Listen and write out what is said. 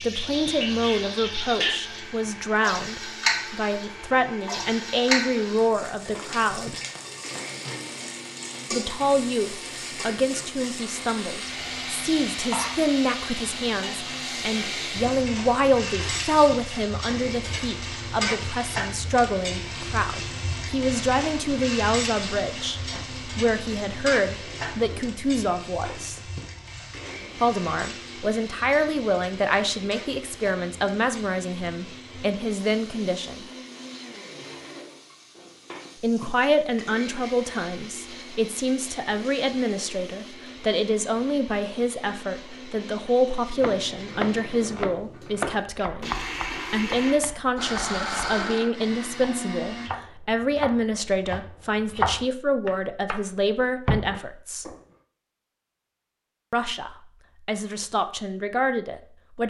The plaintive moan of reproach was drowned by the threatening and angry roar of the crowd. The tall youth, against whom he stumbled, seized his thin neck with his hands, and, yelling wildly, fell with him under the feet of the pressing, struggling crowd. He was driving to the Yaoza Bridge, where he had heard that Kutuzov was. Valdemar was entirely willing that I should make the experiment of mesmerizing him in his then condition. In quiet and untroubled times, it seems to every administrator that it is only by his effort that the whole population under his rule is kept going. And in this consciousness of being indispensable, every administrator finds the chief reward of his labor and efforts. Russia, as Rostopchin regarded it, would